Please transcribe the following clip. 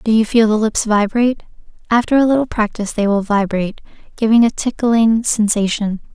Do you feel the lips vibrate? After a little practice, they will vibrate, giving a tickling sensation.